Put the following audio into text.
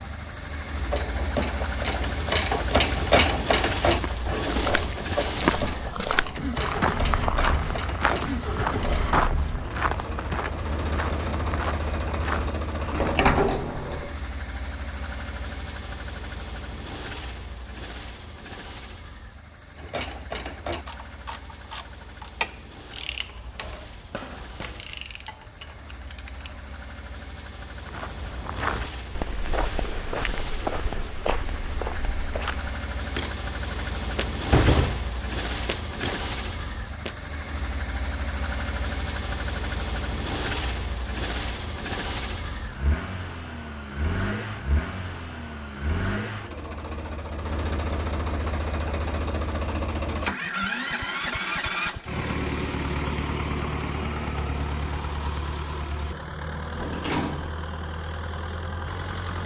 (no speech)